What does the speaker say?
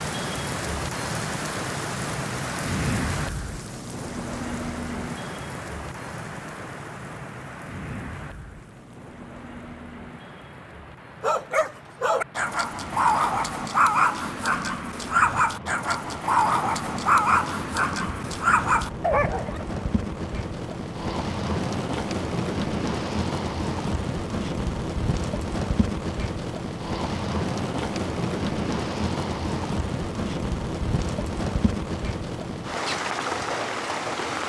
(no speech)